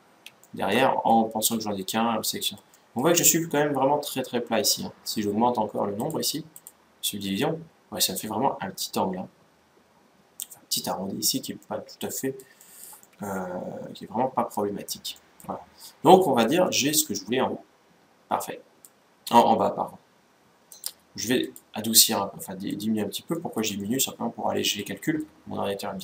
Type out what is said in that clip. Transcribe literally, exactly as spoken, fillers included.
derrière en pensant que j'en ai qu'un, le sélection. On voit que je suis quand même vraiment très très plat ici. Hein. Si j'augmente encore le nombre ici, subdivision, ouais, ça me fait vraiment un petit angle. Hein. Enfin, un petit arrondi ici qui n'est pas tout à fait, euh, qui est vraiment pas problématique. Voilà. Donc on va dire j'ai ce que je voulais en haut. Parfait. En, en bas, pardon. Je vais adoucir, enfin diminuer un petit peu. Pourquoi je diminue? Simplement pour alléger les calculs. Mon ordinateur